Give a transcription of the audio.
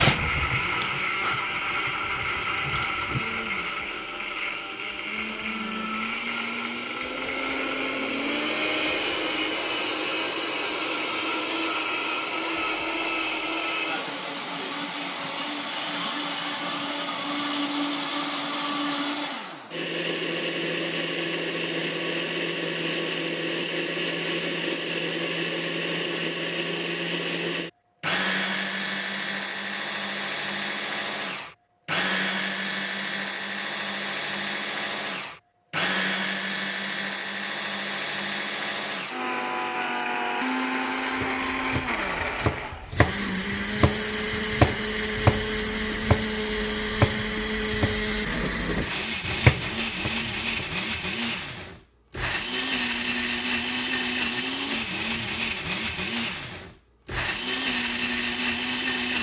(no speech)